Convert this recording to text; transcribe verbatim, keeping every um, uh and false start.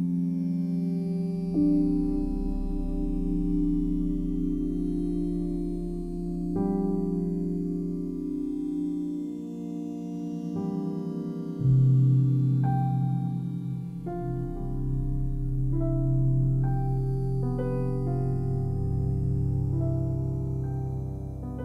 (no speech)